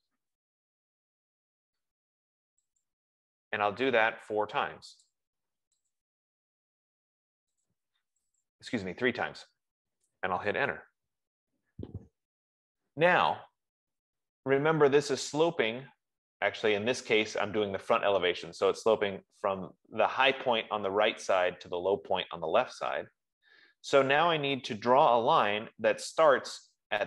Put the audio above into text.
And I'll do that 4 times. Excuse me, 3 times. And I'll hit enter. Now, remember this is sloping. Actually, in this case, I'm doing the front elevation. So it's sloping from the high point on the right side to the low point on the left side. So now I need to draw a line that starts at